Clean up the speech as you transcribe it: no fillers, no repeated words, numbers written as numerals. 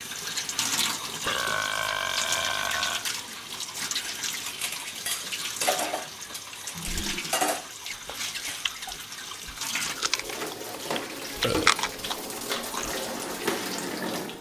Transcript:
(no speech)